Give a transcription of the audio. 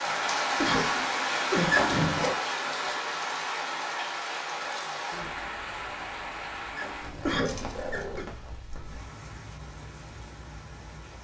(no speech)